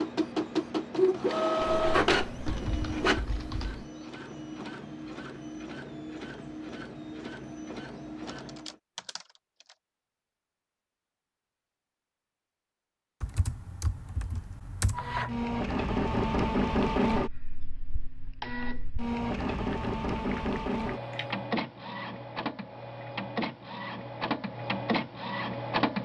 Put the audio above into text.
(no speech)